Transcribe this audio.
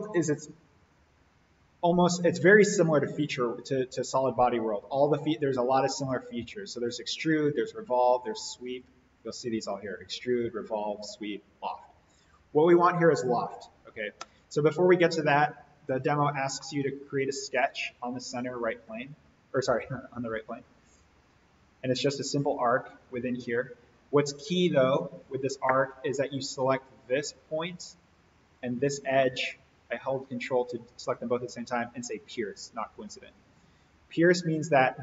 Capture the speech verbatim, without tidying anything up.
is it's almost, it's very similar to feature, to, to solid body world. All the feet, there's a lot of similar features. So there's extrude, there's revolve, there's sweep. You'll see these all here, extrude, revolve, sweep, loft. What we want here is loft, okay? So before we get to that, the demo asks you to create a sketch on the center right plane, or sorry, on the right plane. And it's just a simple arc within here. What's key though with this arc is that you select this point and this edge. I held control to select them both at the same time and say pierce, not coincident. Pierce means that